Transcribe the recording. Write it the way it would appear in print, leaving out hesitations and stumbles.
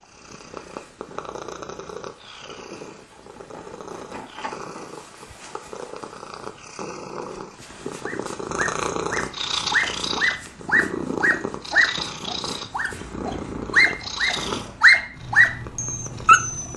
(no speech)